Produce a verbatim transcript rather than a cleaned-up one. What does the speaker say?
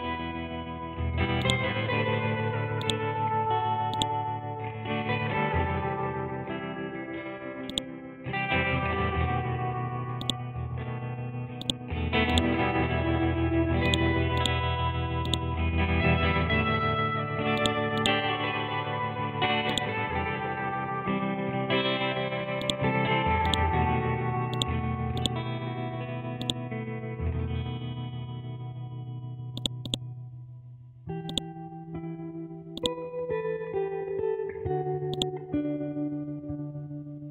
(no speech)